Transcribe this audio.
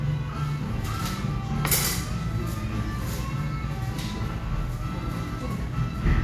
(no speech)